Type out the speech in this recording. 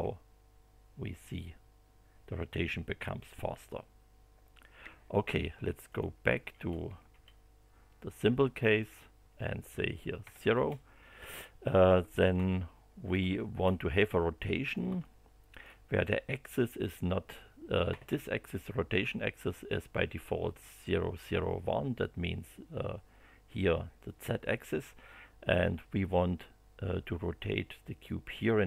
we see the rotation becomes faster. Okay, let's go back to the simple case and say here 0. Then we want to have a rotation where the axis is not this axis. The rotation axis is by default 0, 0, 1. That means here the z axis, and we want to rotate the cube here